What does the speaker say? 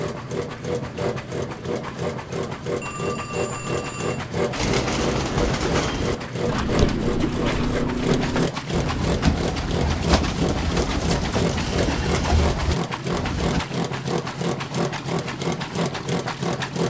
(no speech)